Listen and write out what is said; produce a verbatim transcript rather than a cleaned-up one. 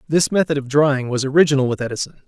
This method of drawing was original with Edison.